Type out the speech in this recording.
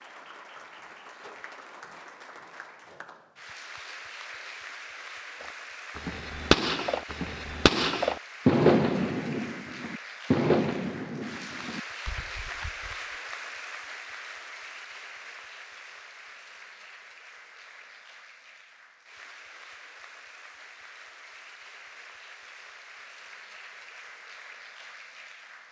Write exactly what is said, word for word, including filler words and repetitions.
(no speech)